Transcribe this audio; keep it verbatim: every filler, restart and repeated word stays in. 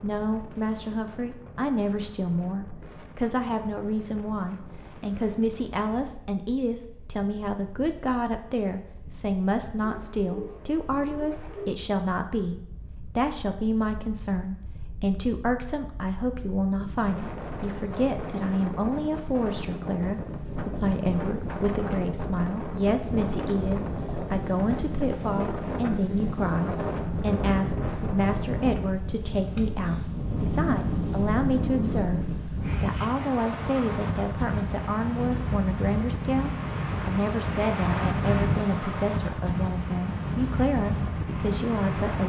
No, Master Humphrey, I never steal more, 'cause I have no reason why, and 'cause Missy Alice and Edith tell me how the good God up there say must not steal. Too arduous it shall not be. That shall be my concern, and too irksome I hope you will not find it." "You forget that I am only a forester, Clara," replied Edward, with a grave smile. "Yes, Missy Edith, I go into pitfall, and then you cry, and ask Master Edward to take me out. Besides, allow me to observe, that although I stated that the apartments at Arnwood were on a grander scale, I never said that I had ever been a possessor of one of them. You, Clara, because you are but a